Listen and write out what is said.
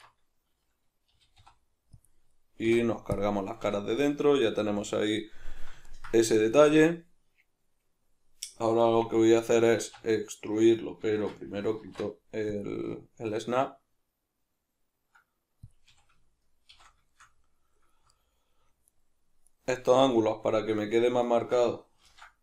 Y nos cargamos las caras de dentro, ya tenemos ahí ese detalle. Ahora lo que voy a hacer es extruirlo, pero primero quito el snap. Estos ángulos, para que me quede más marcado,